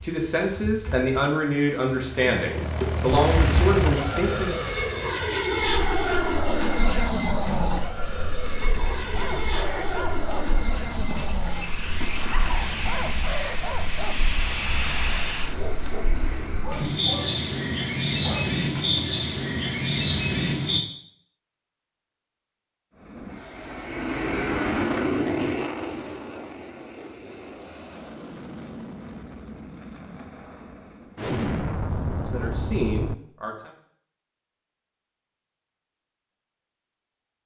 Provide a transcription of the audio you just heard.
To the senses and the unrenewed understanding belongs a sort of instinctive that are seen are